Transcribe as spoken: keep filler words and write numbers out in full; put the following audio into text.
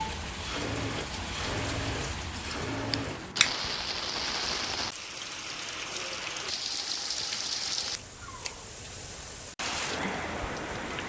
(no speech)